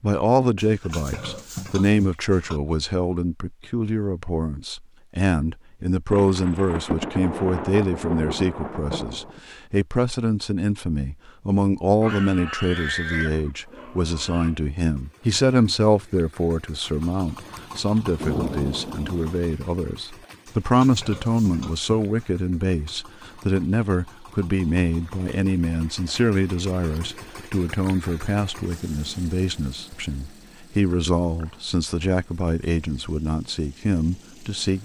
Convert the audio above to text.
By all the Jacobites, the name of Churchill was held in peculiar abhorrence, and, in the prose and verse which came forth daily from their secret presses, a precedence in infamy among all the many traitors of the age was assigned to him. He set himself, therefore, to surmount some difficulties and to evade others. The promised atonement was so wicked and base that it never could be made by any man sincerely desirous to atone for past wickedness and baseness. He resolved, since the Jacobite agents would not seek him, to seek